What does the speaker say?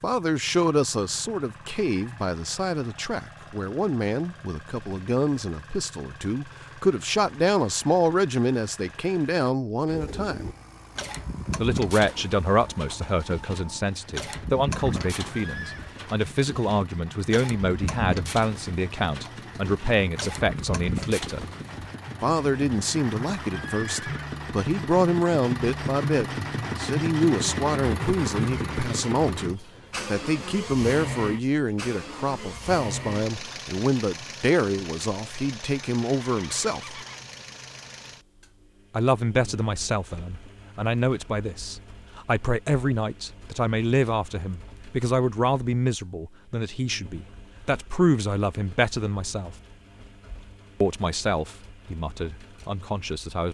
Father showed us a sort of cave by the side of the track where one man, with a couple of guns and a pistol or two, could have shot down a small regiment as they came down one at a time. The little wretch had done her utmost to hurt her cousin's sensitive, though uncultivated feelings, and a physical argument was the only mode he had of balancing the account and repaying its effects on the inflictor. Father didn't seem to like it at first, but he brought him round bit by bit. Said he knew a squatter in Queensland he could pass him on to, that they'd keep him there for a year and get a crop of fowls by him, and when the dairy was off, he'd take him over himself. I love him better than myself, Ellen, and I know it's by this. I pray every night that I may live after him, because I would rather be miserable than that he should be. That proves I love him better than myself. Ought myself, he muttered, unconscious that I was